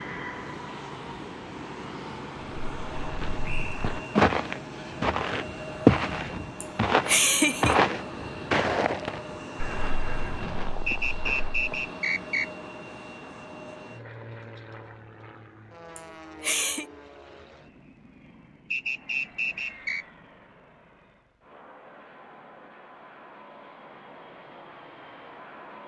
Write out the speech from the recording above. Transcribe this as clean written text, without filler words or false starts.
(no speech)